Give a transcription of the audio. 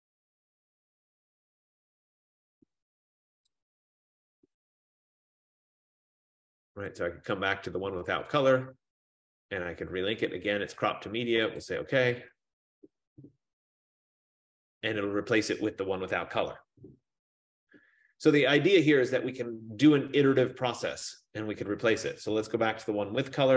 Right, so I could come back to the one without color and I could relink it again. It's cropped to media. We'll say okay. And it'll replace it with the one without color. So the idea here is that we can do an iterative process and we can replace it. So let's go back to the one with color.